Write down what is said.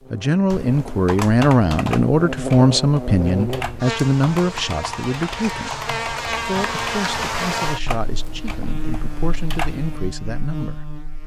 A general inquiry ran around in order to form some opinion as to the number of shots that would be taken. For, of course, the price of a shot is cheapened in proportion to the increase of that number.